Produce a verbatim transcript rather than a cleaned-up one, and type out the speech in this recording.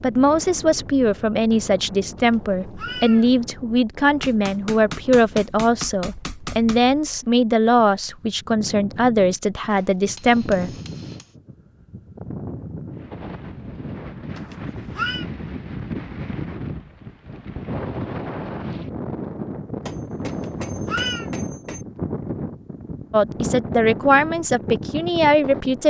But Moses was pure from any such distemper, and lived with countrymen who were pure of it also, and thence made the laws which concerned others that had the distemper. Is that the requirements of pecuniary reputation